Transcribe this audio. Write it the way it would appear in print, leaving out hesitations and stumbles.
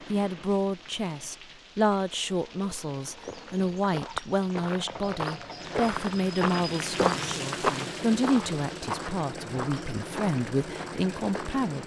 He had a broad chest, large short muscles, and a white, well-nourished body. Death had made a marble statue of him. He continued to act his part of a weeping friend with incomparable